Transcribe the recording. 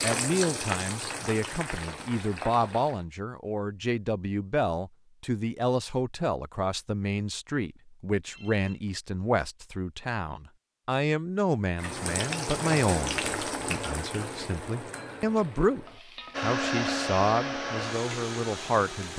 At mealtimes, they accompanied either Bob Ollinger or J.W. Bell to the Ellis Hotel across the main street, which ran east and west through town. "I am no man's man but my own," he answered simply. "I am a brute." How she sobbed, as though her little heart had